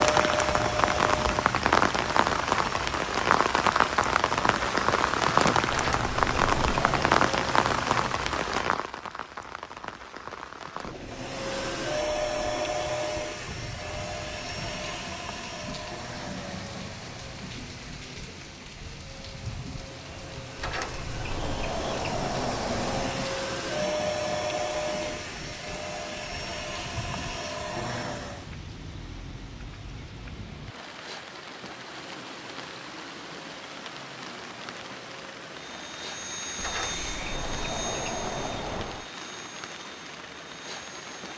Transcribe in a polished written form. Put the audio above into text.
(no speech)